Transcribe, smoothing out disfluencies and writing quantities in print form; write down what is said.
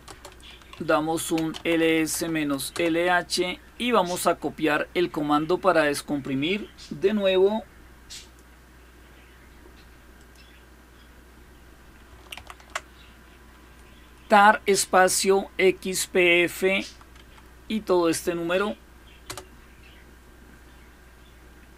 Damos un ls-lh y vamos a copiar el comando para descomprimir. De nuevo tar espacio xpf y todo este número.